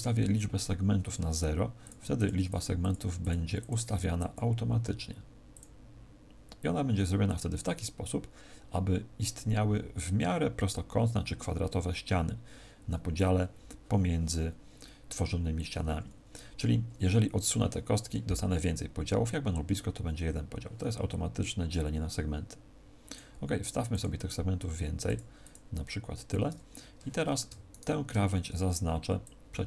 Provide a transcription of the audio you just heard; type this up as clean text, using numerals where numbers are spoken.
Ustawię liczbę segmentów na 0, wtedy liczba segmentów będzie ustawiana automatycznie. I ona będzie zrobiona wtedy w taki sposób, aby istniały w miarę prostokątne czy kwadratowe ściany na podziale pomiędzy tworzonymi ścianami. Czyli jeżeli odsunę te kostki, dostanę więcej podziałów. Jak będą blisko, to będzie jeden podział. To jest automatyczne dzielenie na segmenty. Ok, wstawmy sobie tych segmentów więcej, na przykład tyle. I teraz tę krawędź zaznaczę